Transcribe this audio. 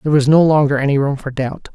There was no longer any room for doubt.